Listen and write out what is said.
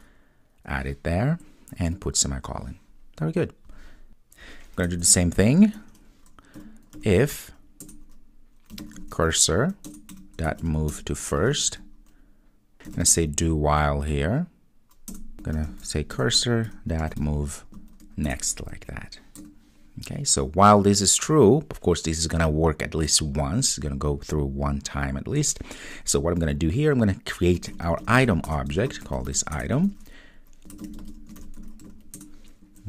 Add it there and put semicolon. Very good. I'm going to do the same thing. If cursor dot move to first, I'm going to say do while here. I'm going to say cursor dot move next, like that. Okay, so while this is true, of course, this is going to work at least once. It's going to go through one time at least. So what I'm going to do here, I'm going to create our item object, call this item.